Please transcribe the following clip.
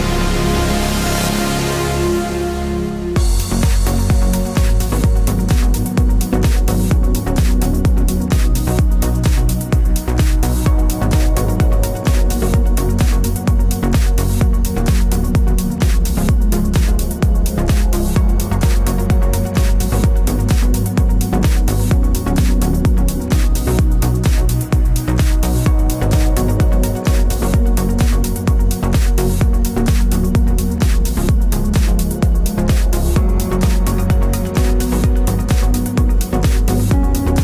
(no speech)